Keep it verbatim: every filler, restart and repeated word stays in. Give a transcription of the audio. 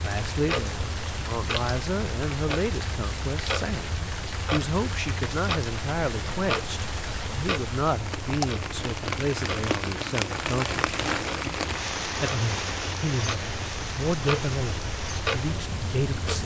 Lastly, Aunt Liza and her latest conquest, Sam, whose hopes she could not have entirely quenched, or he would not have beamed so complacently on his son's conquest. At length, in the night, more dead than alive, I reached the gate of the city.